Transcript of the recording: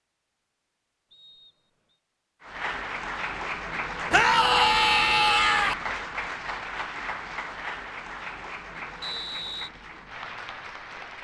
(no speech)